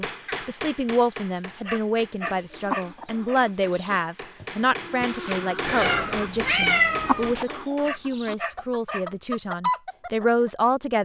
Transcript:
The sleeping wolf in them had been awakened by the struggle, and blood they would have, and not frantically like Celts or Egyptians, but with the cool, humorous cruelty of the Teuton. They rose all together